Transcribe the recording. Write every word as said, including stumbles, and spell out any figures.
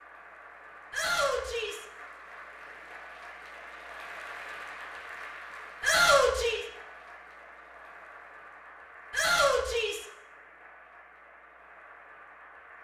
Oh, jeez. Oh, jeez. Oh, jeez.